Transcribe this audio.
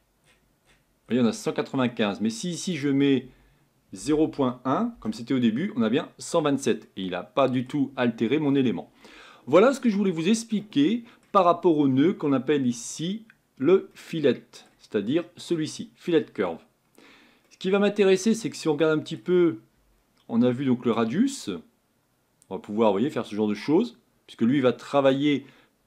Vous voyez, on a 195. Mais si ici je mets 0.1, comme c'était au début, on a bien 127. Et il n'a pas du tout altéré mon élément. Voilà ce que je voulais vous expliquer par rapport au nœud qu'on appelle ici le filet, c'est-à-dire celui-ci, filet curve. Ce qui va m'intéresser, c'est que si on regarde un petit peu, on a vu donc le radius, on va pouvoir, vous voyez, faire ce genre de choses, puisque lui il va travailler